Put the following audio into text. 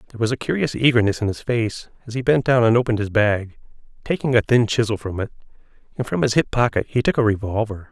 There was a curious eagerness in his face as he bent down and opened his bag, taking a thin chisel from it, and from his hip pocket he took a revolver.